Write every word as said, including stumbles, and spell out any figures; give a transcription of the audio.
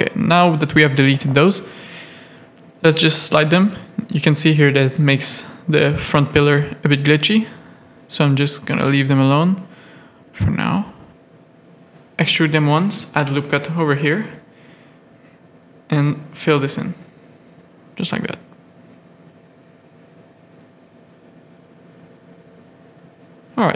Okay, now that we have deleted those, let's just slide them. You can see here that it makes the front pillar a bit glitchy. So I'm just gonna leave them alone for now. Extrude them once, add a loop cut over here, and fill this in, just like that.